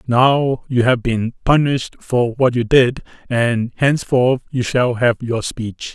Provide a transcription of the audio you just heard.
Now you have been punished for what you did, and henceforth you shall have your speech.